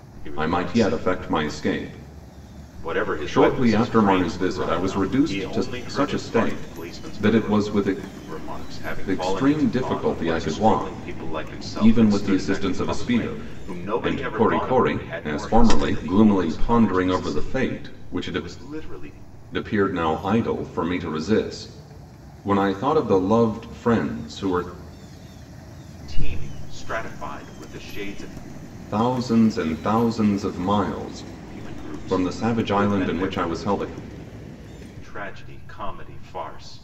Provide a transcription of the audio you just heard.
I might yet effect my escape. Shortly after Marnu's visit, I was reduced to such a state that it was with extreme difficulty I could walk, even with the assistance of a speeder. And Kori, as formerly, gloomily pondering over the fate, which it appeared now idle for me to resist. When I thought of the loved friends who were teeming, stratified with the shades of thousands and thousands of miles from the savage island in which I was held. Tragedy, comedy, farce.